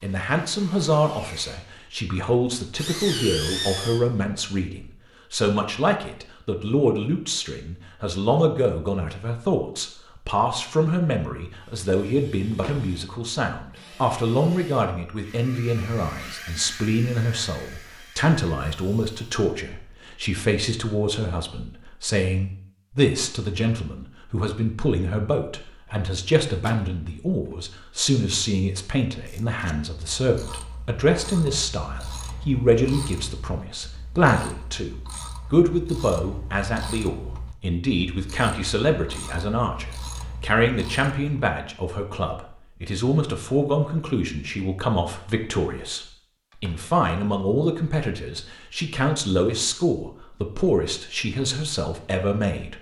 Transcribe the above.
In the handsome hussar officer, she beholds the typical hero of her romance reading, so much like it that Lord Lutestring has long ago gone out of her thoughts, passed from her memory as though he had been but a musical sound. After long regarding it with envy in her eyes and spleen in her soul, tantalized almost to torture, she faces towards her husband, saying this to the gentleman who has been pulling her boat, and has just abandoned the oars soon as seeing its painter in the hands of the servant. Addressed in this style, he readily gives the promise, gladly too, good with the bow as at the oar, indeed with county celebrity as an archer, carrying the champion badge of her club. It is almost a foregone conclusion she will come off victorious. In fine, among all the competitors, she counts lowest score, the poorest she has herself ever made.